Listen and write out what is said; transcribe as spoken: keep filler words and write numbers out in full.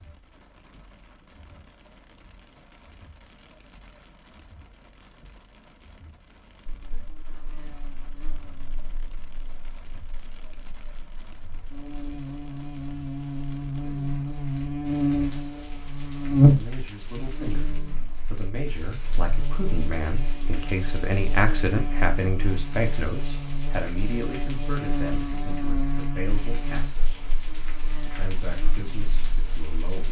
For the major, like a prudent man, in case of any accident happening to his banknotes, had immediately converted them into available capital to transact business with a low